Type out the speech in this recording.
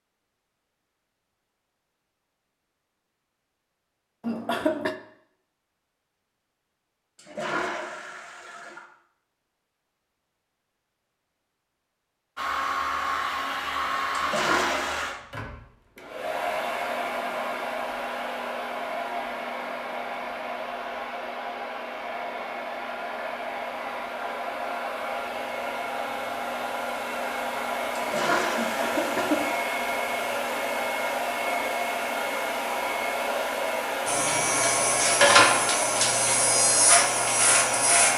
(no speech)